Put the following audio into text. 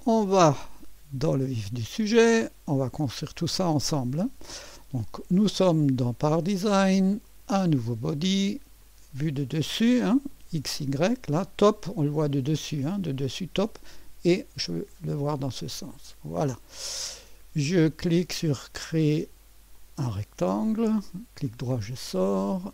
On va dans le vif du sujet, on va construire tout ça ensemble. Donc nous sommes dans Power Design, un nouveau body, vue de dessus, XY, là, top, on le voit de dessus top, et je veux le voir dans ce sens. Voilà. Je clique sur créer un rectangle, clic droit, je sors,